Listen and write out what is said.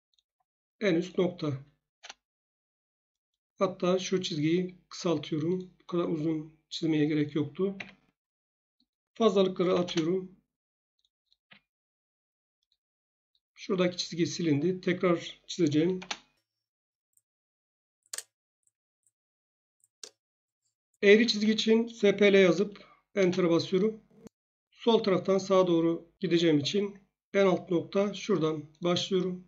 En üst nokta. Hatta şu çizgiyi kısaltıyorum. Bu kadar uzun çizmeye gerek yoktu. Fazlalıkları atıyorum. Şuradaki çizgi silindi. Tekrar çizeceğim. Eğri çizgi için SPL yazıp Enter'a basıyorum. Sol taraftan sağa doğru gideceğim için en alt nokta şuradan başlıyorum.